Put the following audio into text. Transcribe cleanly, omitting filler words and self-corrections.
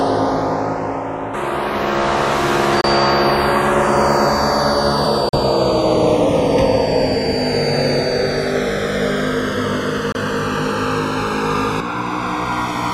(no speech)